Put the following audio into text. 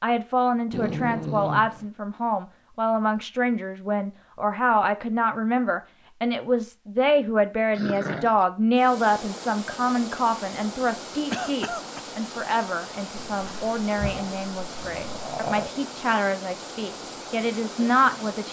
I had fallen into a trance while absent from home, while among strangers, when or how I could not remember, and it was they who had buried me as a dog, nailed up in some common coffin, and thrust deep, and forever, into some ordinary and nameless grave. My teeth chatter as I speak, yet it is not with the